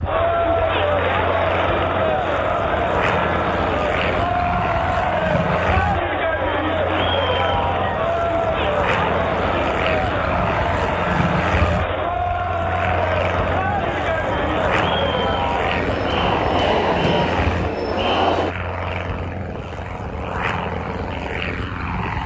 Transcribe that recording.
(no speech)